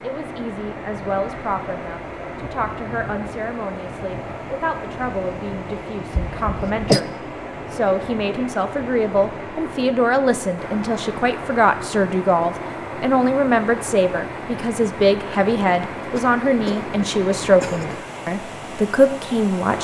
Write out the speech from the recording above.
It was easy, as well as proper enough, to talk to her unceremoniously, without the trouble of being diffuse and complimentary. So he made himself agreeable, and Theodora listened until she quite forgot Sir Dugald, and only remembered Saber, because his big, heavy head was on her knee and she was stroking it. The cook came much